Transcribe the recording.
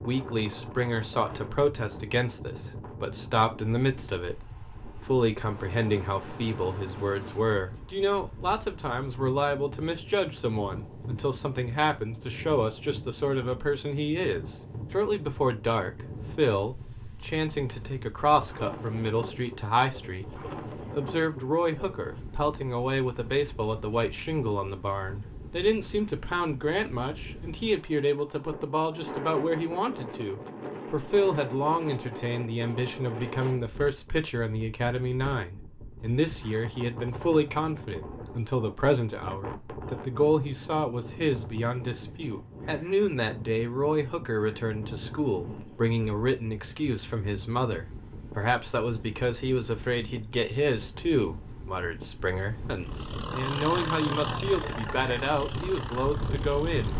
Weekly, Springer sought to protest against this, but stopped in the midst of it, fully comprehending how feeble his words were. Do you know, lots of times we're liable to misjudge someone, until something happens to show us just the sort of a person he is. Shortly before dark, Phil, chancing to take a crosscut from Middle Street to High Street, observed Roy Hooker pelting away with a baseball at the white shingle on the barn. They didn't seem to pound Grant much, and he appeared able to put the ball just about where he wanted to, for Phil had long entertained the ambition of becoming the first pitcher on the Academy 9, and this year he had been fully confident, until the present hour, that the goal he sought was his beyond dispute. At noon that day, Roy Hooker returned to school, bringing a written excuse from his mother. Perhaps that was because he was afraid he'd get his, too, muttered Springer. And knowing how you must feel to be batted out, he was loath to go in.